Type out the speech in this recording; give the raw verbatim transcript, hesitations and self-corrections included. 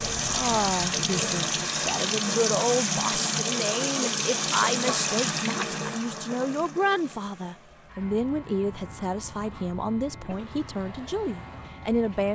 Ah, 'tis that of a good old Boston name, if I mistake not. I used to know your grandfather." And then when Edith had satisfied him on this point, he turned to Julia, and in a bantering